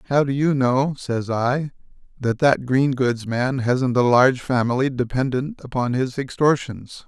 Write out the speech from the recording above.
"How do you know," says I, "that Green Goods man hasn't a large family dependent upon his extortions?"